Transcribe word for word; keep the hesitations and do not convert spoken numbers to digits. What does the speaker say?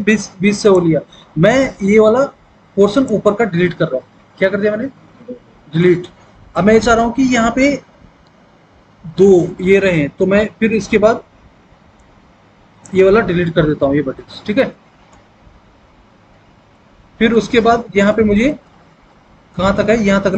बीस बीस से वो लिया, मैं ये वाला पोर्शन ऊपर का डिलीट कर रहा हूँ। क्या कर दिया मैंने? डिलीट। अब मैं चाह रहा हूँ कि यहाँ पे दो ये रहे, तो मैं फिर इसके बाद ये वाला डिलीट कर देता हूँ, ये वर्टेक्स, ठीक है। फिर उसके बाद यहाँ पे मुझे कहाँ तक है, यहाँ तक